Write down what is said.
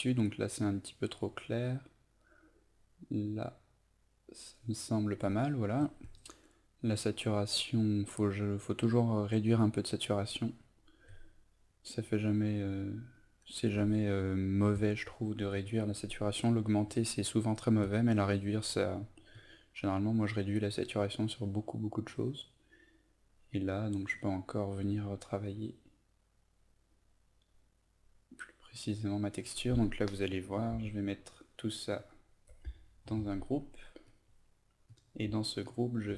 Donc là c'est un petit peu trop clair. Là ça me semble pas mal, voilà. La saturation, faut toujours réduire un peu de saturation. Ça fait jamais, c'est jamais mauvais, je trouve, de réduire la saturation. L'augmenter c'est souvent très mauvais, mais la réduire, ça, généralement moi je réduis la saturation sur beaucoup de choses. Et là donc je peux encore venir retravailler plus précisément ma texture. Donc là vous allez voir, je vais mettre tout ça dans un groupe, et dans ce groupe je